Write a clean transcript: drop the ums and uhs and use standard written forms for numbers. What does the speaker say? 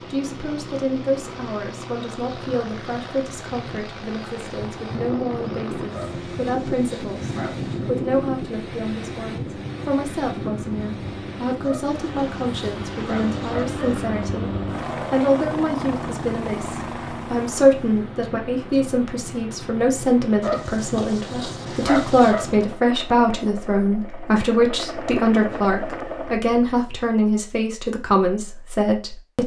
Do you suppose that in those hours one does not feel the frightful discomfort of an existence with no moral basis, without principles, with no outlook beyond this world? For myself, Monseigneur, I have consulted my conscience with an entire sincerity, and although my youth has been amiss, I am certain that my atheism proceeds from no sentiment of personal interest. The two clerks made a fresh bow to the throne, after which the under-clerk, again half turning his face to the Commons, said, "It